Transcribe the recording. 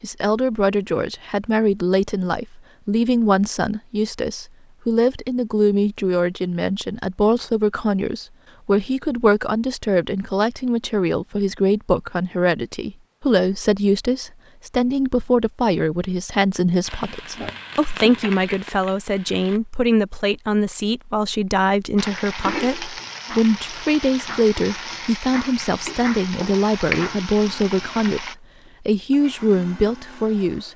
His elder brother George had married late in life, leaving one son, Eustace, who lived in the gloomy Georgian mansion at Bolsover-Conyers, where he could work undisturbed in collecting material for his great book on heredity. "Hullo," said Eustace, standing before the fire with his hands in his pockets. "Oh, thank you, my good fellow," said Jane, putting the plate on the seat while she dived into her pocket. When 3 days later he found himself standing in the library at Bolsover-Conyers, a huge room built for use,